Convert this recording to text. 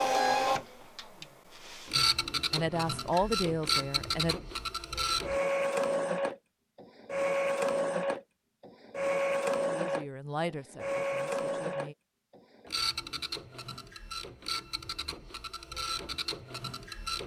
And I'd asked all the Dales there, and had easier and lighter sacrifice, which had made